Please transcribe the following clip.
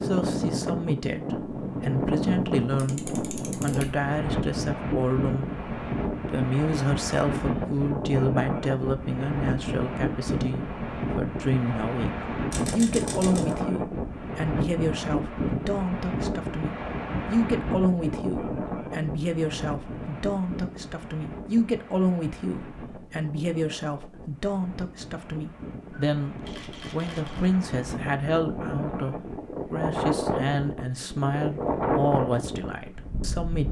So she submitted and presently learned, under dire stress of boredom, to amuse herself a good deal by developing a natural capacity for dream knowing. You get along with you and behave yourself. Don't talk stuff to me. You get along with you and behave yourself. Don't talk stuff to me. You get along with you and behave yourself. Don't talk stuff to me. Then, when the princess had held out a gracious hand and smiled, all was delight. Submit